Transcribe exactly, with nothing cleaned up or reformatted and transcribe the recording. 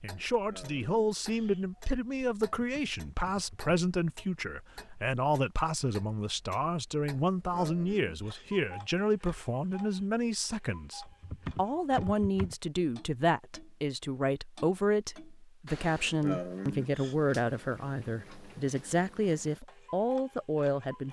In short, the whole seemed an epitome of the creation, past, present, and future, and all that passes among the stars during one thousand years was here generally performed in as many seconds. All that one needs to do to that is to write over it the caption, "I can get a word out of her either. It is exactly as if all the oil had been